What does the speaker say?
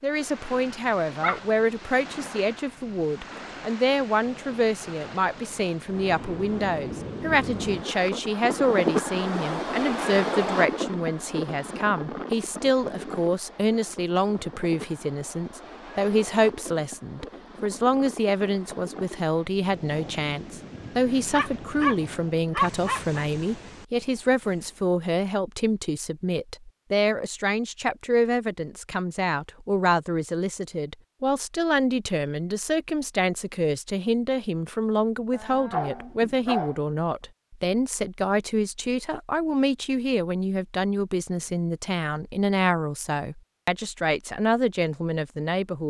There is a point, however, where it approaches the edge of the wood, and there one traversing it might be seen from the upper windows. Her attitude shows she has already seen him and observed the direction whence he has come. He still, of course, earnestly longed to prove his innocence, though his hopes lessened, for as long as the evidence was withheld he had no chance. Though he suffered cruelly from being cut off from Amy, yet his reverence for her helped him to submit. There a strange chapter of evidence comes out, or rather is elicited. While still undetermined, a circumstance occurs to hinder him from longer withholding it, whether he would or not. Then, said Guy to his tutor, I will meet you here when you have done your business in the town, in an hour or so. Magistrates and other gentlemen of the neighbourhood